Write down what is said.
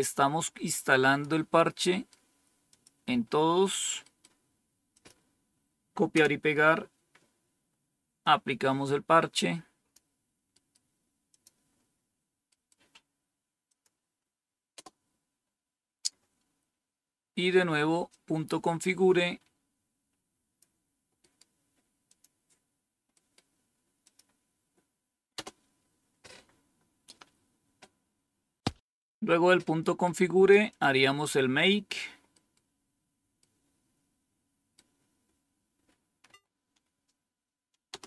Estamos instalando el parche en todos. Copiar y pegar. Aplicamos el parche. Y de nuevo, punto configure. Luego del punto configure haríamos el make.